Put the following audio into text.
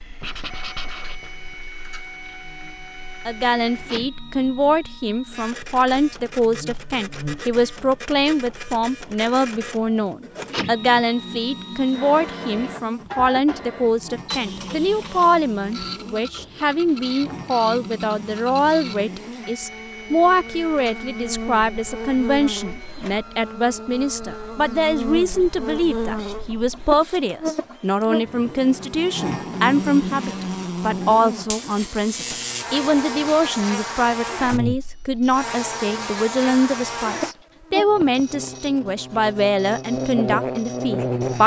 A gallant feat conveyed him from Holland to the coast of Kent. He was proclaimed with pomp never before known. A gallant feat conveyed him from Holland to the coast of Kent. The new Parliament, which, having been called without the royal writ, is more accurately described as a convention, met at Westminster. But there is reason to believe that he was perfidious, not only from constitution and from habit, but also on principle. Even the devotions of private families could not escape the vigilance of his spies. They were men distinguished by valour and conduct in the field, but